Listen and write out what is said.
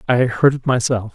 I heard it myself.